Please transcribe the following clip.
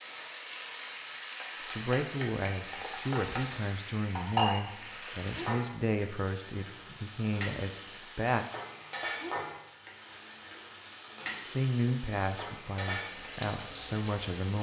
The break will add 2 or 3 times during the morning, but as midday approached it became as bad. Seeing noon pass by without so much as a moment